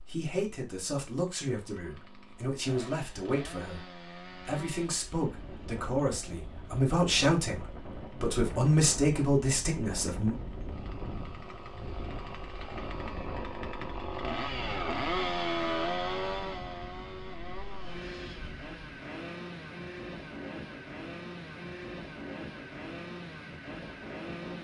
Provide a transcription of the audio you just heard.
He hated the soft luxury of the room, in which he was left to wait for her. Everything spoke decorously and without shouting, but with unmistakable distinctness of